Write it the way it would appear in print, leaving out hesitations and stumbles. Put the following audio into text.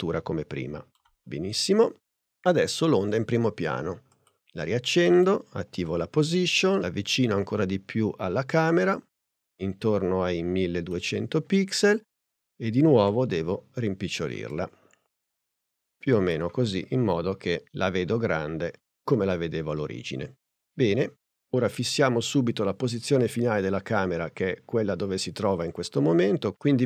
fattura come prima. Benissimo. Adesso l'onda in primo piano. La riaccendo, attivo la position, avvicino ancora di più alla camera, intorno ai 1200 pixel e di nuovo devo rimpicciolirla. Più o meno così, in modo che la vedo grande come la vedevo all'origine. Bene, ora fissiamo subito la posizione finale della camera, che è quella dove si trova in questo momento, quindi